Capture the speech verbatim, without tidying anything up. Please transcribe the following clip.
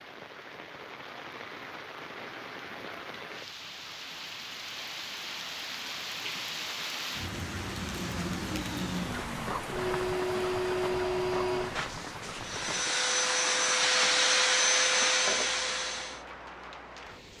(no speech)